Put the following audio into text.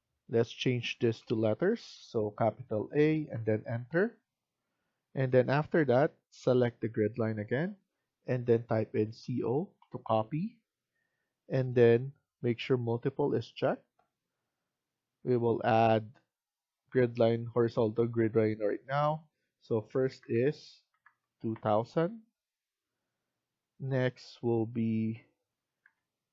Let's change this to letters. So capital A and then enter. And then after that, select the grid line again and then type in CO to copy. And then make sure multiple is checked. We will add grid line, horizontal grid line right now. So first is 2000. Next will be